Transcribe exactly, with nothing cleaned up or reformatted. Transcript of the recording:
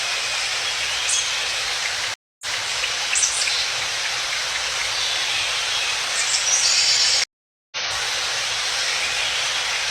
(no speech)